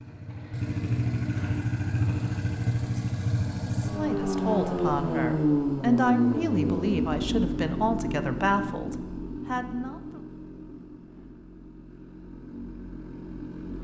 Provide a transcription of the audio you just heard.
Slightest hold upon her, and I really believe I should have been altogether baffled, had not